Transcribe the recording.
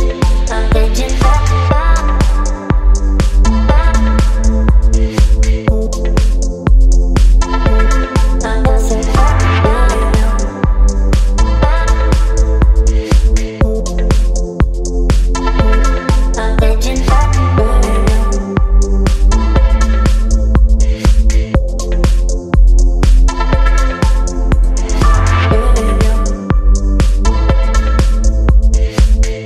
(no speech)